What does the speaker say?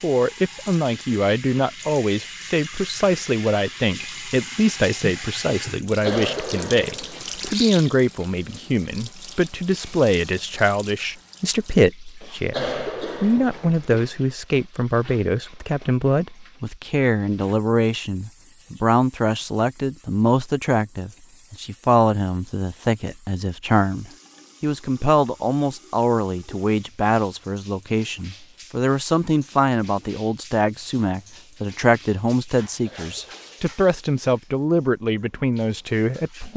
For if, unlike you, I do not always say precisely what I think, at least I say precisely what I wish to convey. To be ungrateful may be human, but to display it is childish. Mr. Pitt, she asked, were you not one of those who escaped from Barbados with Captain Blood? With care and deliberation, the brown thrush selected the most attractive, and she followed him through the thicket as if charmed. He was compelled almost hourly to wage battles for his location, for there was something fine about the old stag sumac that attracted homestead seekers. To thrust himself deliberately between those two at